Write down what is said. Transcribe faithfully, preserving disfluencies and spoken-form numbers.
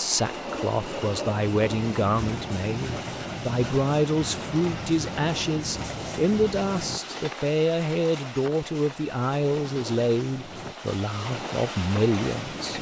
Sackcloth was thy wedding garment made, thy bridal's fruit is ashes. In the dust the fair-haired daughter of the isles is laid, the love of millions.